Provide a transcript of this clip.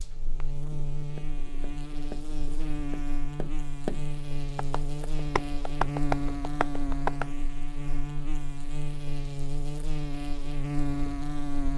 (no speech)